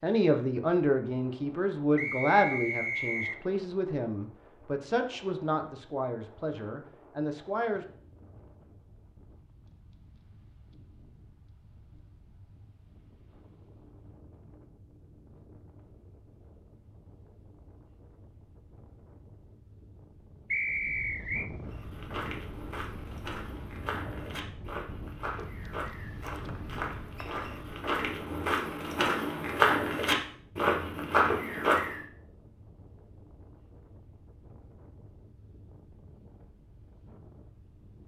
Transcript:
Any of the under gamekeepers would gladly have changed places with him, but such was not the squire's pleasure, and the squire's